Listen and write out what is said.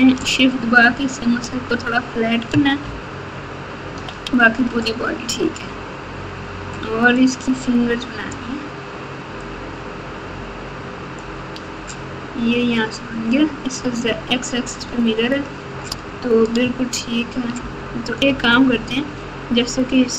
Shift दबा के इसे मसल को थोड़ा फ्लैट करना है, बाकी पूरी बॉडी ठीक है। और इसकी फिंगर्स बनानी है, ये यहाँ से बन गया। इसका एक्स एक्सिस पे मिरर है तो बिल्कुल ठीक है। तो एक काम करते हैं, जैसे कि